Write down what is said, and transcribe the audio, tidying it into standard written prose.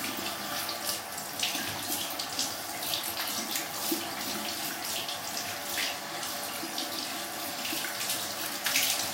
(no speech)